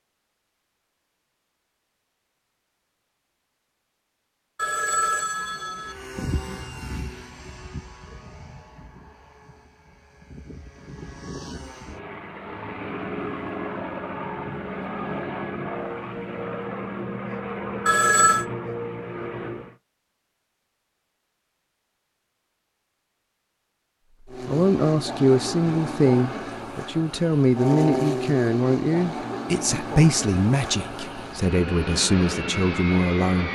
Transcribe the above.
I won't ask you a single thing, but you'll tell me the minute you can, won't you? It's that beastly magic, said Edward as soon as the children were alone.